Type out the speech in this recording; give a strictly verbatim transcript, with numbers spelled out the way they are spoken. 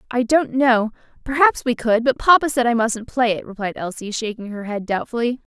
I don't know. Perhaps we could, but Papa said I mustn't play it, replied Elsie, shaking her head doubtfully.